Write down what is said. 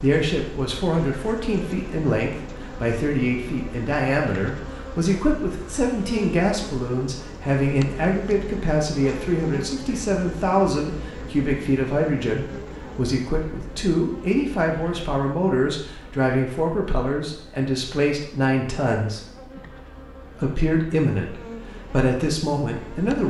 The airship was 414 feet in length by 38 feet in diameter, was equipped with 17 gas balloons having an aggregate capacity of 367,000 cubic feet of hydrogen, was equipped with 2 85 horsepower motors driving 4 propellers and displaced 9 tons. Appeared imminent, but at this moment another